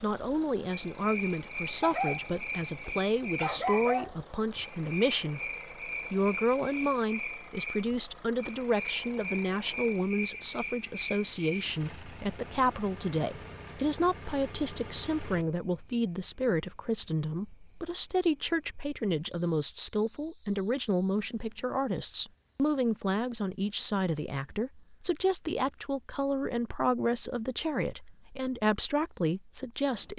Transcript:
not only as an argument for suffrage, but as a play with a story, a punch, and a mission, Your Girl and Mine is produced under the direction of the National Women's Suffrage Association at the Capitol today. It is not pietistic simpering that will feed the spirit of Christendom, but a steady church patronage of the most skillful and original motion picture artists. Moving flags on each side of the actor suggest the actual color and progress of the chariot, and abstractly suggest